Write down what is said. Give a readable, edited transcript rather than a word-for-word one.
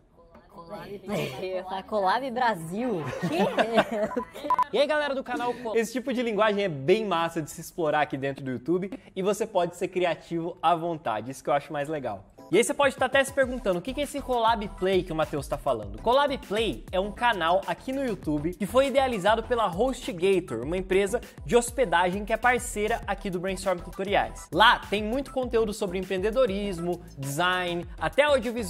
Collab Brasil. E aí, galera do canal, esse tipo de linguagem é bem massa de se explorar aqui dentro do YouTube e você pode ser criativo à vontade, isso que eu acho mais legal. E aí você pode estar até se perguntando, o que é esse Collab Play que o Matheus está falando? Collab Play é um canal aqui no YouTube que foi idealizado pela HostGator, uma empresa de hospedagem que é parceira aqui do Brainstorm Tutoriais. Lá tem muito conteúdo sobre empreendedorismo, design, até audiovisual